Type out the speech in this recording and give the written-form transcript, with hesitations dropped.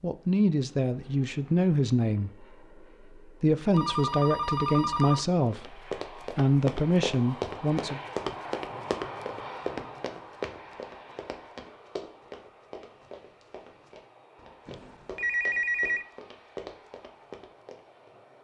What need is there that you should know his name? The offence was directed against myself, and the permission once...